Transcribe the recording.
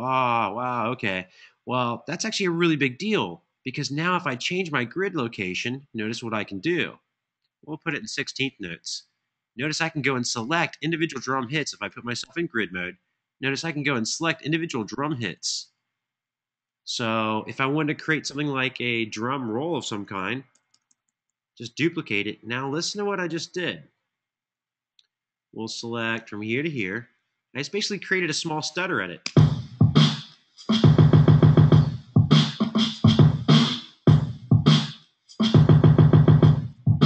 Oh, wow. Okay. Well, that's actually a really big deal because now if I change my grid location, notice what I can do. We'll put it in 16th notes. Notice I can go and select individual drum hits if I put myself in grid mode. Notice I can go and select individual drum hits. So if I wanted to create something like a drum roll of some kind, just duplicate it. Now listen to what I just did. We'll select from here to here. I just basically created a small stutter edit.